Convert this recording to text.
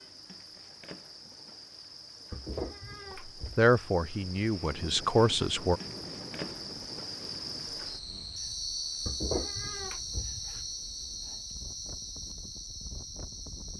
Therefore he knew what his courses were.